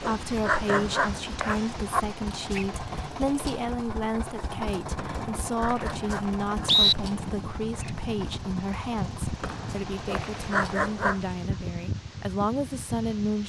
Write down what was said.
After a page, as she turned the second sheet, Nancy Ellen glanced at Kate and saw that she had not opened the creased page in her hands. So to be faithful to my bosom, then Diana Barry. As long as the sun and moon